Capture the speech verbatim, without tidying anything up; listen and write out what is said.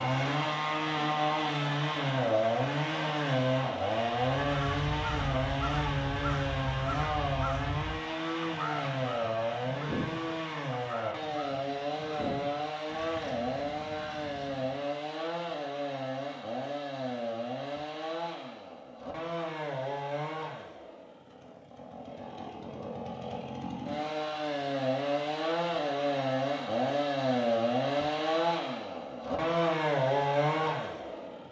(no speech)